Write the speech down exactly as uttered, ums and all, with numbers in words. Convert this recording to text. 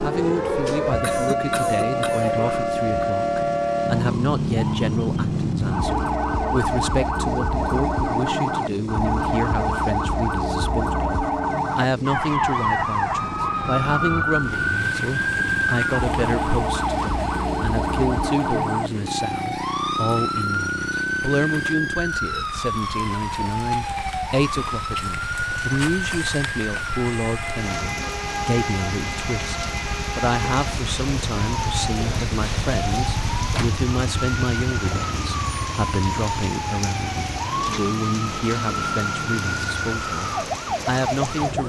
Having moved fully by the Furuka today that went off at three o'clock, and have not yet General Acton's answer, with respect to what the court would wish you to do when you hear how the French fleet is disposed of, I have nothing to write by chance. By having grumbled, so I got a better post today, and have killed two boars and a sow, all in noise. Palermo, June twentieth, seventeen ninety-nine, eight o'clock at night. The news you sent me of poor Lord Tennyson gave me a little twist, but I have for some time perceived that my friends, with whom I spent my younger days, have been dropping around me. So when you hear how the French really disposed of, I have nothing to